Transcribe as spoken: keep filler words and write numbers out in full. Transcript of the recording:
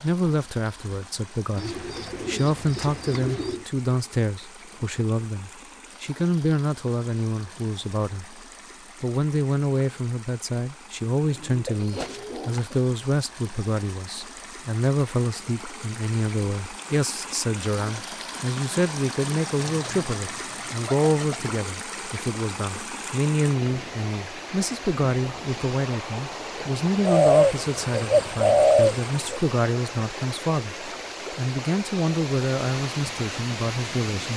never left her afterwards, said Pegasi. She often talked to them two downstairs, for she loved them. She couldn't bear not to love anyone who was about her. But when they went away from her bedside, she always turned to me, as if there was rest where Pegasi was, and never fell asleep in any other way. Yes, said Joran. As you said, we could make a little trip of it, and go over together, if it was done. Minnie and me and you. Missus Pegasi, with the white apron, was knitting on the opposite side of the fire, because that Mister Pegasi was Northman's father, and began to wonder whether I was mistaken about his relation